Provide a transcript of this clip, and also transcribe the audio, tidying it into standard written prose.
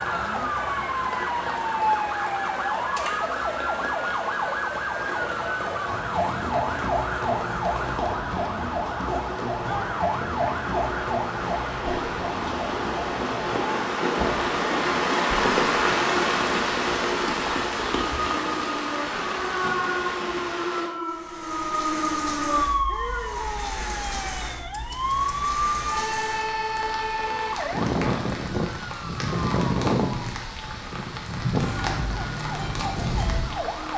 Mhm.